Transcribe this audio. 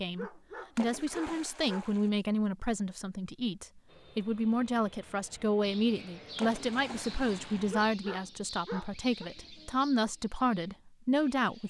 game. And as we sometimes think when we make anyone a present of something to eat, it would be more delicate for us to go away immediately, lest it might be supposed we desired to be asked to stop and partake of it. Tom thus departed, no doubt with